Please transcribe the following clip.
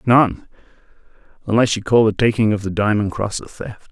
None. Unless you call the taking of the diamond cross a theft.